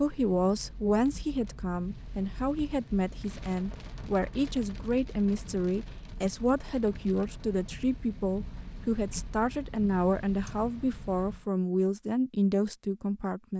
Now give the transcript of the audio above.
who he was, whence he had come, and how he had met his end, were each as great a mystery as what had occurred to the three people who had started an hour and a half before from Willesden in those two compartments.